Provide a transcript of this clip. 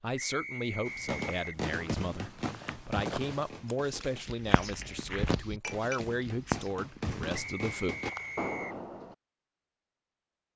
"I certainly hope so," added Mary's mother. "But I came up more especially now, Mr. Swift, to inquire where you had stored the rest of the food."